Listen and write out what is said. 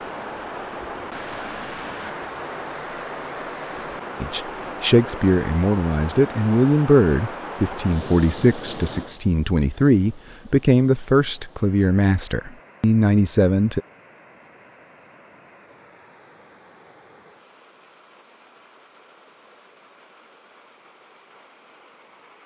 Shakespeare immortalized it, and William Byrd, 1546 to 1623, became the first clavier master. 1897 to